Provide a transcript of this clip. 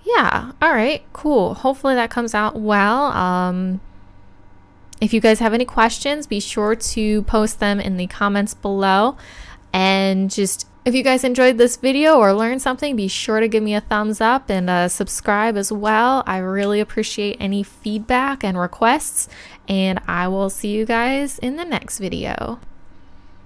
yeah, all right, cool. Hopefully that comes out well. If you guys have any questions, be sure to post them in the comments below. And just, if you guys enjoyed this video or learned something, be sure to give me a thumbs up and subscribe as well. I really appreciate any feedback and requests, and I will see you guys in the next video.